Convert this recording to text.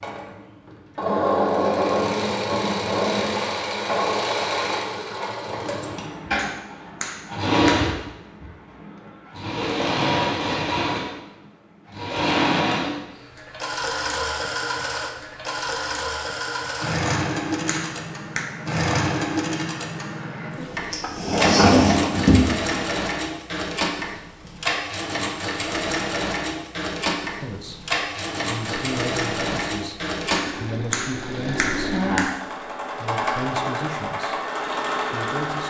Oh, it's only 3 open vacancies, and almost 2 full entries. There are famous musicians. The greatest